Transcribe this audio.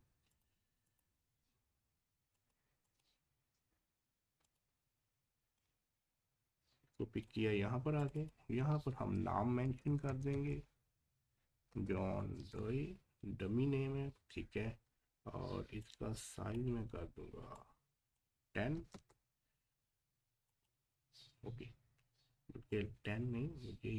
तो पिक किया यहाँ पर आके, यहाँ पर हम नाम मेंशन कर देंगे जॉन डोई, डमी नेम है, ठीक है। और इसका साइज मैं कर दूंगा 10, ओके, 10 नहीं, मुझे